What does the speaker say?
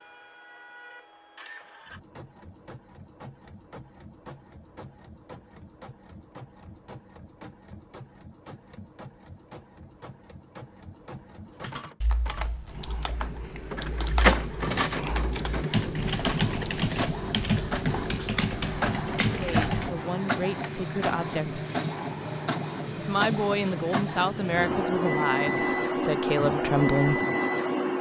Great sacred object. If my boy in the golden South Americas was alive, said Caleb, trembling.